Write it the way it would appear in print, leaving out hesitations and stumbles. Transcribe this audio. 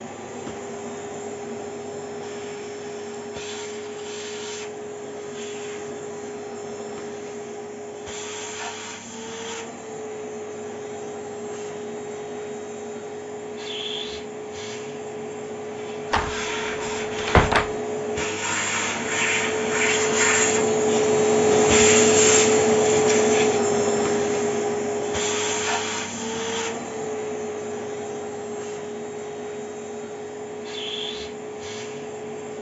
(no speech)